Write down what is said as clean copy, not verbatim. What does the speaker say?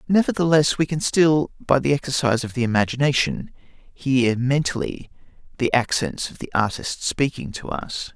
Nevertheless, we can still, by the exercise of the imagination, hear mentally the accents of the artist speaking to us.